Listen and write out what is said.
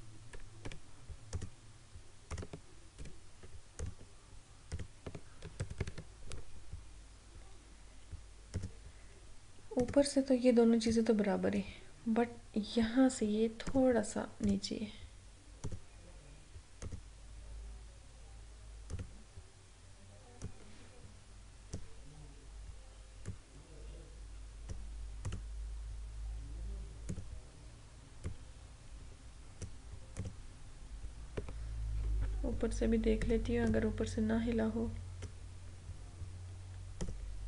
ऊपर से तो ये दोनों चीज़ें तो बराबर है, बट यहाँ से ये थोड़ा सा नीचे है। ऊपर से भी देख लेती हूँ, अगर ऊपर से ना हिला हो।